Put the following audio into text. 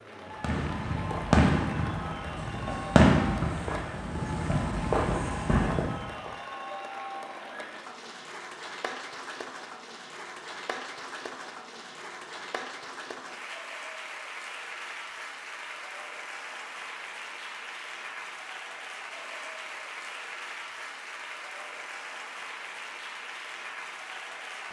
(no speech)